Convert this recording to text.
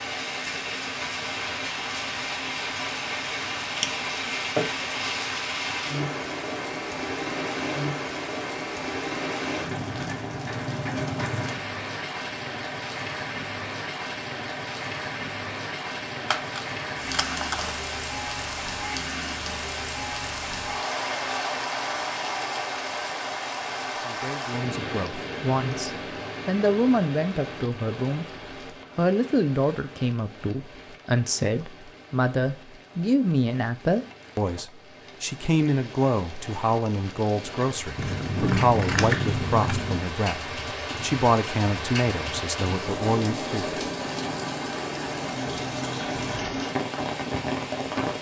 Once, when the woman went up to her room, her little daughter came up too, and said, "Mother, give me an apple." She came in a glow to Howland and Gould's grocery, her collar white with frost from her breath. She bought a can of tomatoes as though it were Orient fruit.